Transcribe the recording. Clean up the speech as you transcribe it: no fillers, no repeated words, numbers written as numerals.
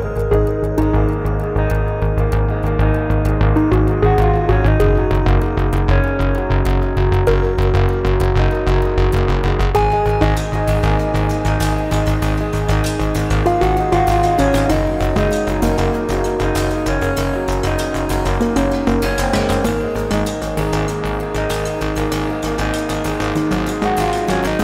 (no speech)